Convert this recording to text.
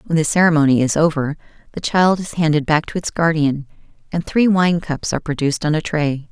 When the ceremony is over, the child is handed back to its guardian, and 3 wine cups are produced on a tray.